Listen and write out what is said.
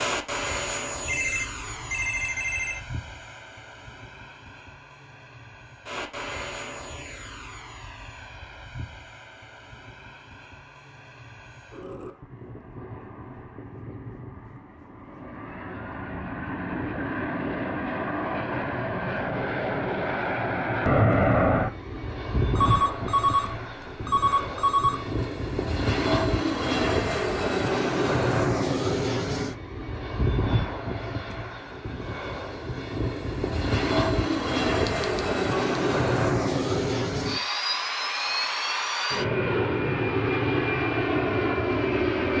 (no speech)